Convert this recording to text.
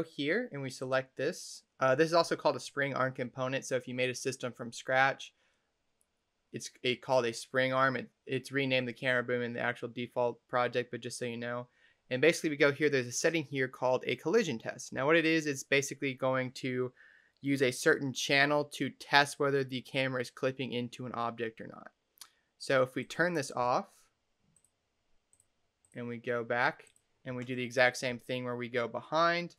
here and we select this. This is also called a spring arm component. So if you made a system from scratch, it's called a spring arm. It's renamed the camera boom in the actual default project, but just so you know. And basically we go here, there's a setting here called a collision test. Now what it is, it's basically going to use a certain channel to test whether the camera is clipping into an object or not. So if we turn this off and we go back and we do the exact same thing where we go behind